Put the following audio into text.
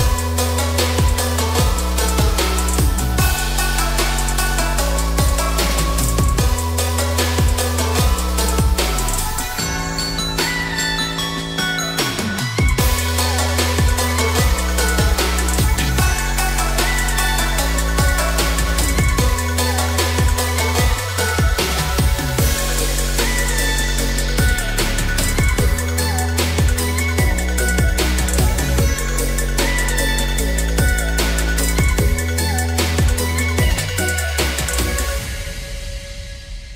(no speech)